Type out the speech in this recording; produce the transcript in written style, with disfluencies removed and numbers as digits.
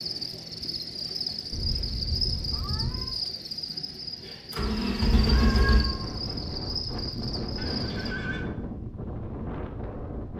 (no speech)